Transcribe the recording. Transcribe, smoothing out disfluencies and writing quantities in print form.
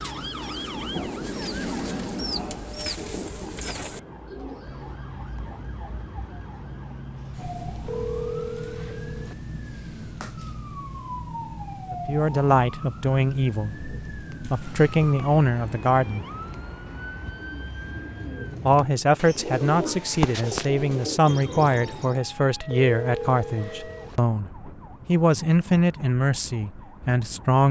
The pure delight of doing evil, of tricking the owner of the garden. All his efforts had not succeeded in saving the sum required for his first year at Carthage alone. He was infinite in mercy and strong